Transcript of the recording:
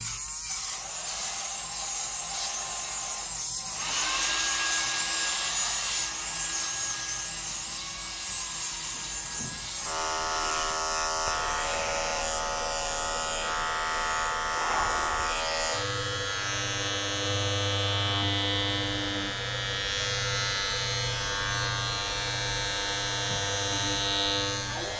(no speech)